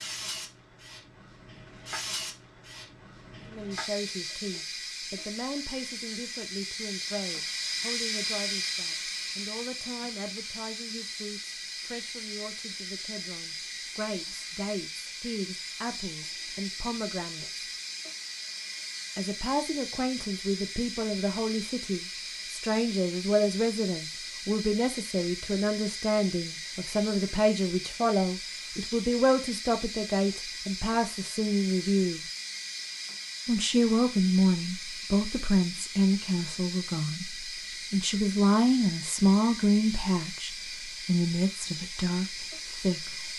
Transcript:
He shows his teeth, but the man paces indifferently to and fro, holding a driving strap, and all the time advertising his fruits, fresh from the orchards of the Kedron: grapes, dates, figs, apples, and pomegranates. As a passing acquaintance with the people of the holy city, strangers as well as residents will be necessary to an understanding of some of the pages which follow. It will be well to stop at the gate and pass the scene in review. When she awoke in the morning, both the prince and the castle were gone, and she was lying on a small green patch in the midst of a dark, thick